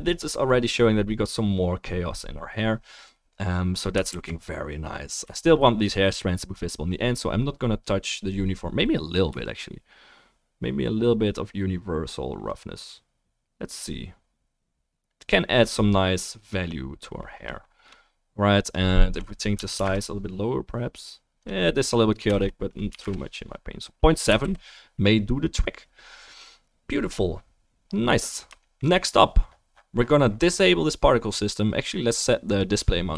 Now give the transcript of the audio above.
This is already showing that we got some more chaos in our hair. So that's looking very nice. I still want these hair strands to be visible in the end, so I'm not going to touch the uniform. Maybe a little bit, actually. Maybe a little bit of universal roughness. Let's see. It can add some nice value to our hair. Right, and if we change the size a little bit lower, perhaps. Yeah, this is a little bit chaotic, but not too much in my opinion. So 0.7 may do the trick. Beautiful. Nice. Next up, we're going to disable this particle system. Actually, let's set the display amount